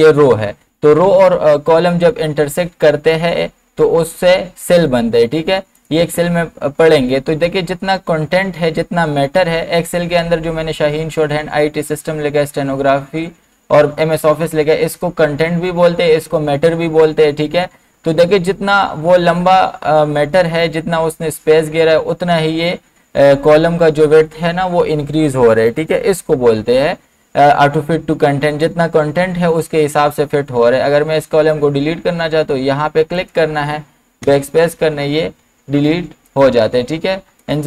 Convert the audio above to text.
ये रो है, तो रो और कॉलम जब इंटरसेक्ट करते हैं तो उससे सेल बनते हैं, ठीक है। ये एक्सेल में पढ़ेंगे तो देखिए जितना कंटेंट है, जितना मैटर है एक्सेल के अंदर, जो मैंने शाहीन शॉर्टहैंड IT सिस्टम लिखा, स्टेनोग्राफी और MS ऑफिस लिखा, इसको कंटेंट भी बोलते हैं, इसको मैटर भी बोलते हैं, ठीक है। तो देखिए जितना वो लंबा मैटर है, जितना उसने स्पेस घेरा है, उतना ही ये कॉलम का जो विड्थ है ना वो इंक्रीज हो रहा है, ठीक है। इसको बोलते हैं ऑटो फिट टू कंटेंट, जितना कंटेंट है उसके हिसाब से फिट हो रहा है। अगर मैं इस कॉलम को डिलीट करना चाहता हूँ, यहाँ पे क्लिक करना है, बैक स्पेस करना है, ये डिलीट हो जाते हैं, ठीक है।